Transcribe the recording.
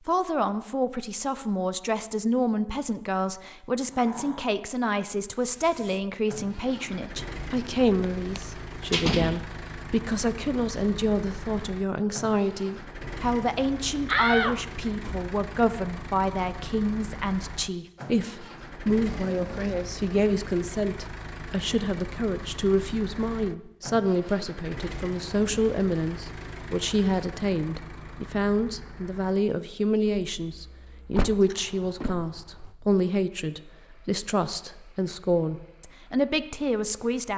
Farther on, 4 pretty sophomores dressed as Norman peasant girls were dispensing cakes and ices to a steadily increasing patronage. "I came, Maurice," she began, "because I could not endure the thought of your anxiety." How the ancient Irish people were governed by their kings and chiefs. "If, moved by your prayers, he gave his consent, I should have the courage to refuse mine." Suddenly precipitated from the social eminence which he had attained, he found, in the valley of humiliations into which he was cast, only hatred, distrust, and scorn. And a big tear was squeezed out